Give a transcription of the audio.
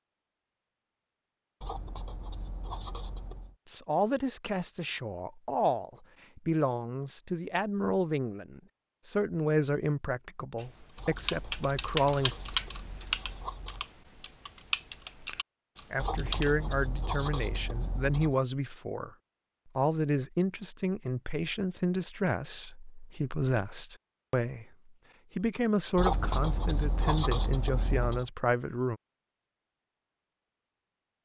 All that is cast ashore, all, belongs to the Admiral of England. Certain ways are impracticable, except by crawling. After hearing our determination than he was before. All that is interesting in patience in distress, he possessed. He became a sort of constant attendant in Josiana's private room.